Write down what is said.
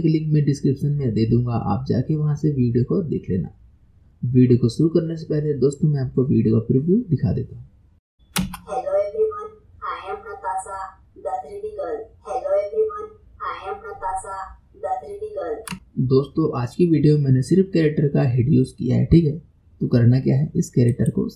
Link मैं description में दे दूंगा, आप जाके वहां से वीडियो को देख लेना। वीडियो को शुरू करने से पहले दोस्तों मैं आपको वीडियो का प्रीव्यू दिखा देता हूँ। Hello everyone, I am Natasha the 3D girl. Hello everyone, I am Natasha the 3D girl. दोस्तों आज की वीडियो में मैंने सिर्फ कैरेक्टर का हेड यूज किया है, ठीक है। तो करना क्या है, इस कैरेक्टर को